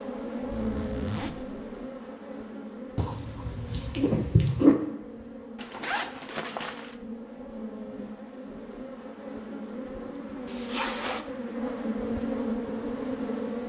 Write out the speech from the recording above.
(no speech)